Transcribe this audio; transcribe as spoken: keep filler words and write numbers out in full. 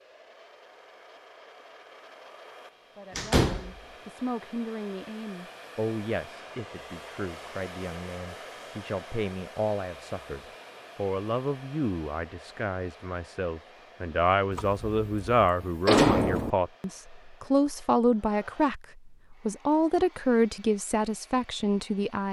But at Rutland, the smoke hindering the aim. Oh yes, if it be true, cried the young man, he shall pay me all I have suffered. For love of you I disguised myself, and I was also the hussar who rode on your pots. Close followed by a crack was all that occurred to give satisfaction to the eye.